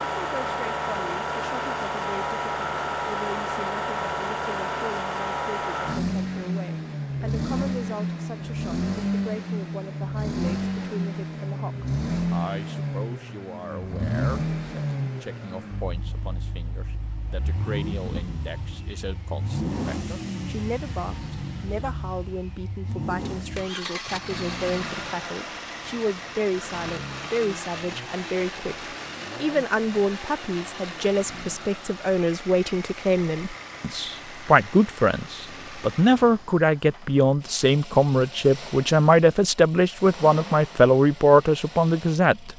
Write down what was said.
Então, isso que eu ia te falei, deixa eu tentar entender o que que acontece. Ele é isso, ele vai tentar, ele tem feeling like this is a protector way, and the common result of such a shock is the breaking of one of the hind legs between the hip and the hock. I suppose you are aware, he said, checking off points upon his fingers, that the cranial index is a constant factor. She never barked, never howled when beaten for biting strangers or cattle or caring for the cattle. She was very silent, very savage, and very quick. Even unborn puppies had jealous prospective owners waiting to claim them. It's quite good friends, but never could I get beyond the same comradeship which I might have established with one of my fellow reporters upon the Gazette.